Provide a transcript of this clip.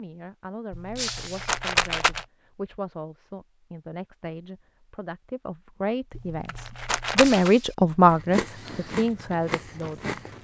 year another merit was celebrated which was also in the next stage productive of great events the marriage of margaret the king's eldest daughter